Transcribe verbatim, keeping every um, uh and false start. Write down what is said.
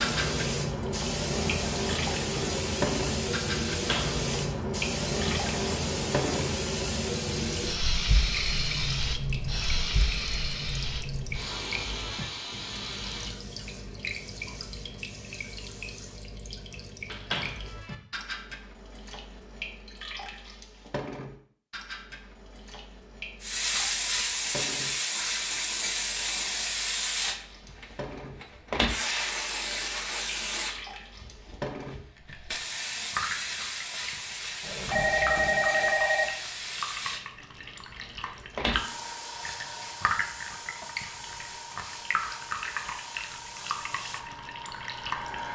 (no speech)